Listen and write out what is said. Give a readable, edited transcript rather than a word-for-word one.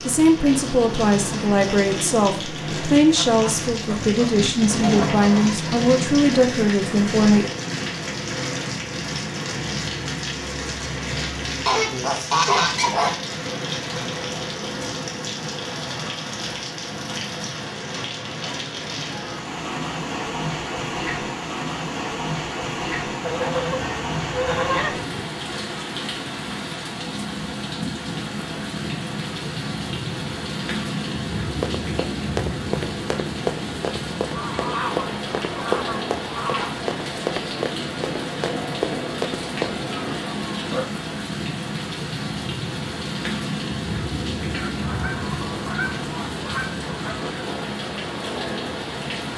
The same principle applies to the library itself. Plain shells filled with good editions and good bindings are more truly decorative than ornate.